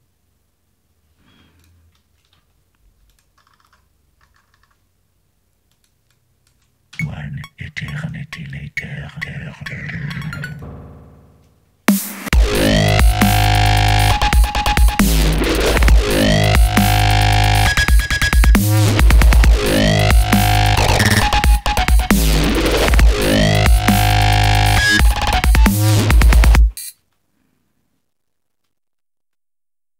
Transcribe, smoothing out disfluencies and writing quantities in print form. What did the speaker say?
One eternity later.